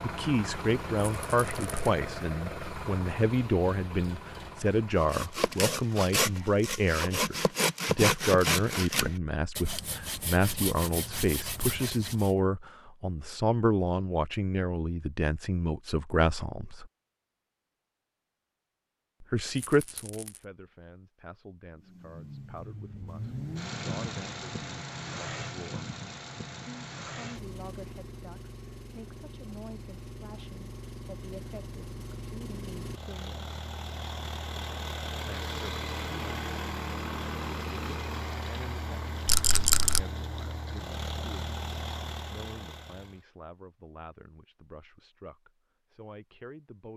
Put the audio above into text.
The key scraped round harshly twice, and when the heavy door had been set ajar, welcome light and bright air entered. The deaf gardener, apron masked with Matthew Arnold's face, pushes his mower on the somber lawn, watching narrowly the dancing motes of grasshalms. Her secrets, old feather fans, tasseled dance cards, powdered with musk, dotted the loggerhead ducks make such a noise and splashing that the effect is exceedingly strange. Knowing the clammy slaver of the lather in which the brush was struck, so I carried the boat